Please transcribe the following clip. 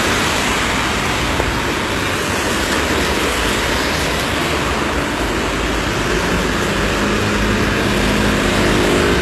(no speech)